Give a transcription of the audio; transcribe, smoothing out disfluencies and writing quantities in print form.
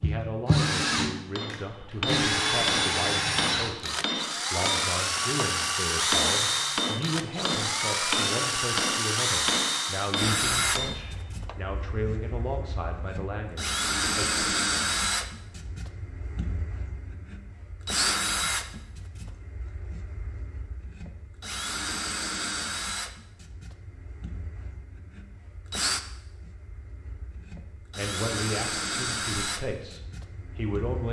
He had a long tree rigged up to help him catch the wildest poultry. Long John Doings, they were called, and he would hang himself from one place to another, now using the flesh, now trailing it alongside by the lanyard. And when we asked him to his pace, he would only